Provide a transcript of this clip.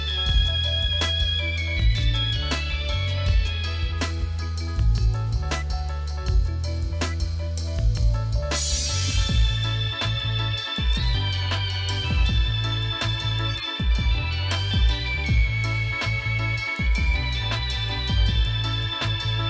(no speech)